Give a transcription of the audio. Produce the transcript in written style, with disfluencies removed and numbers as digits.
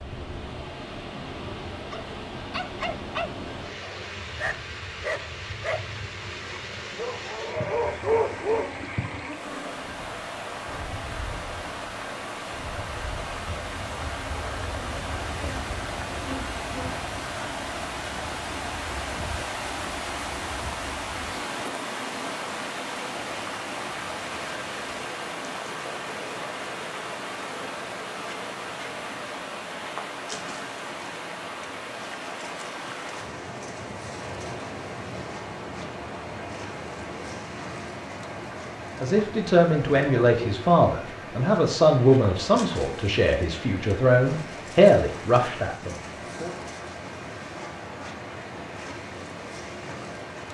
As if determined to emulate his father and have a son-woman of some sort to share his future throne, Hareley rushed at them.